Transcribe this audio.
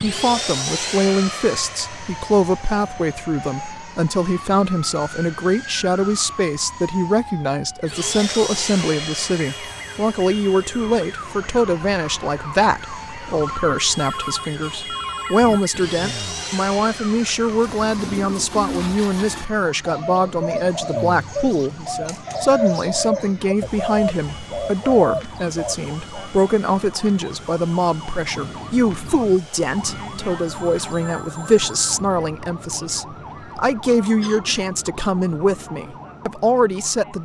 He fought them with flailing fists. He clove a pathway through them, until he found himself in a great shadowy space that he recognized as the central assembly of the city. Luckily, you were too late, for Tota vanished like that. Old Parrish snapped his fingers. Well, Mr. Dent, my wife and me sure were glad to be on the spot when you and Miss Parrish got bogged on the edge of the Black Pool, he said. Suddenly, something gave behind him. A door, as it seemed, broken off its hinges by the mob pressure. You fool, Dent! Tota's voice rang out with vicious, snarling emphasis. I gave you your chance to come in with me. I've already set the